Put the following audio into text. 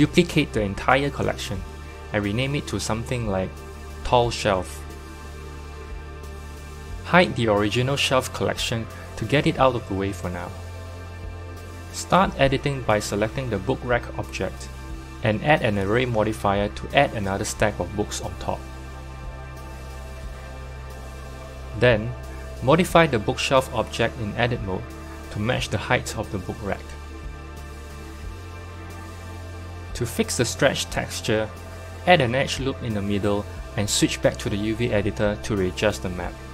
Duplicate the entire collection and rename it to something like Tall Shelf. Hide the original shelf collection to get it out of the way for now. Start editing by selecting the book rack object and add an array modifier to add another stack of books on top. Then, modify the bookshelf object in edit mode to match the height of the book rack. To fix the stretch texture, add an edge loop in the middle and switch back to the UV editor to readjust the map.